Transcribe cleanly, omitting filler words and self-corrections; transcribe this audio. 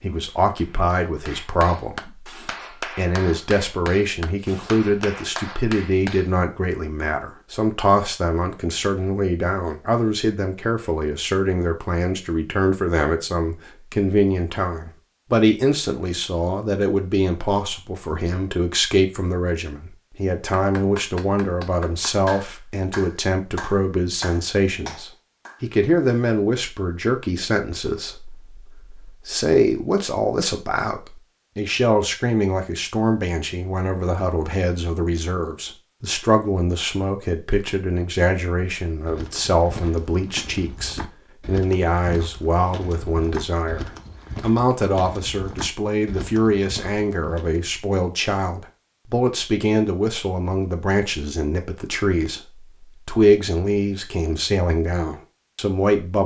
He was occupied with his problem, and in his desperation, he concluded that the stupidity did not greatly matter. Some tossed them unconcernedly down. Others hid them carefully, asserting their plans to return for them at some convenient time. But he instantly saw that it would be impossible for him to escape from the regimen. He had time in which to wonder about himself and to attempt to probe his sensations. He could hear the men whisper jerky sentences. "Say, what's all this about?" A shell screaming like a storm banshee went over the huddled heads of the reserves. The struggle in the smoke had pictured an exaggeration of itself in the bleached cheeks and in the eyes wild with one desire. A mounted officer displayed the furious anger of a spoiled child. Bullets began to whistle among the branches and nip at the trees. Twigs and leaves came sailing down. Some white bubbles